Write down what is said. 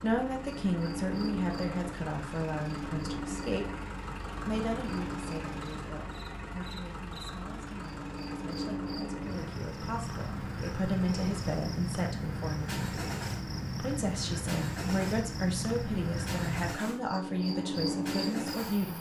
Knowing that the king would certainly have their heads cut off for allowing the prince to escape, Maydell agreed to say that he was ill, and to make him the smallest amount of as much like the prince Pilique as possible. They put him into his bed and sent him for him. "Princess," she said, "my regrets are so piteous that I have come to offer you the choice of goodness or beauty